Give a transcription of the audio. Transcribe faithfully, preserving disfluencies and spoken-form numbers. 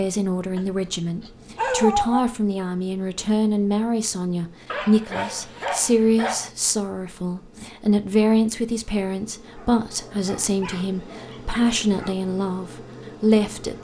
There's an order in the regiment to retire from the army and return and marry Sonia. Nicholas, serious, sorrowful, and at variance with his parents, but, as it seemed to him, passionately in love, left at